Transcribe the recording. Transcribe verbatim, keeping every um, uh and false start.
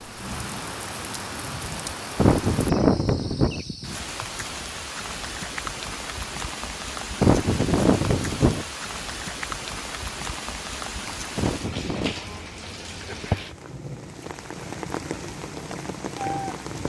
(no speech)